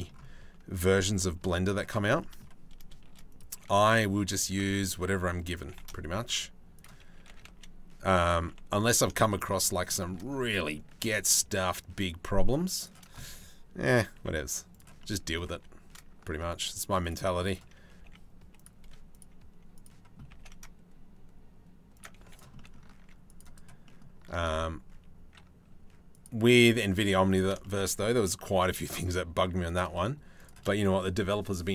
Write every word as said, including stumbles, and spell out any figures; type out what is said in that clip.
versions of Blender that come out. I will just use whatever I'm given, pretty much. Um, unless I've come across like some really get-stuffed big problems. Eh, whatevs. Just deal with it, pretty much. It's my mentality. Um, with NVIDIA Omniverse, though, there was quite a few things that bugged me on that one. But you know what? The developers have been